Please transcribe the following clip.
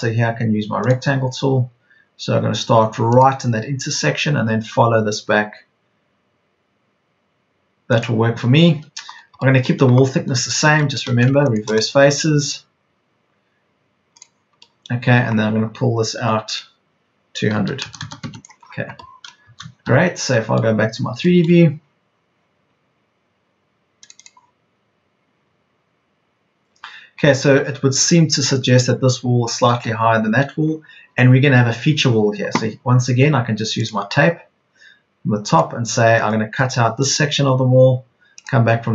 So here I can use my rectangle tool. So I'm going to start right in that intersection and then follow this back. That will work for me. I'm going to keep the wall thickness the same. Just remember, reverse faces. Okay, and then I'm going to pull this out 200. Okay, great. So if I go back to my 3D view, okay, so it would seem to suggest that this wall is slightly higher than that wall, and we're going to have a feature wall here. So once again, I can just use my tape from the top and say I'm going to cut out this section of the wall, come back from